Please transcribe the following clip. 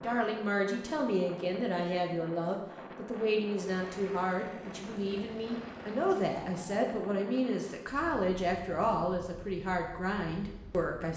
Darling Margie, tell me again that I have your love, that the waiting is not too hard, that you believe in me." "I know that," I said, "but what I mean is that college, after all, is a pretty hard grind." "Work!"